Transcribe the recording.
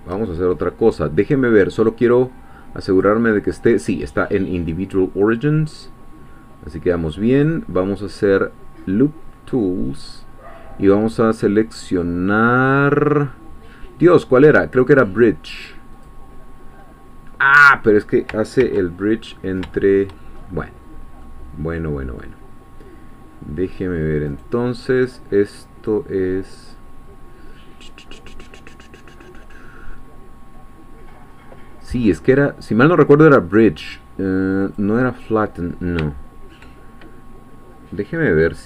Vamos a hacer otra cosa. Déjenme ver, solo quiero asegurarme de que esté. Sí, está en Individual Origins. Así que vamos bien. Vamos a hacer Loop Tools. Y vamos a seleccionar... Dios, ¿cuál era? Creo que era Bridge. Ah, pero es que hace el bridge entre... Bueno. Déjeme ver entonces. Esto es... Sí, es que era... Si mal no recuerdo era bridge. No era flatten, no. Déjeme ver